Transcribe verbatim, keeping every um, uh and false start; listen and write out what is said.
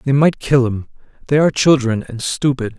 They might kill him. They are children and stupid.